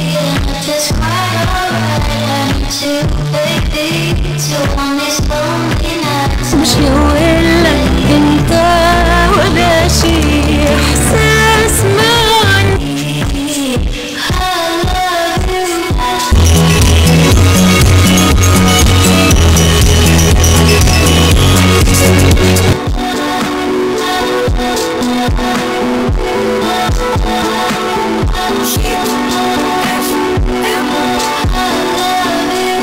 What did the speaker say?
مشي ولا انت ولا شي احساس معي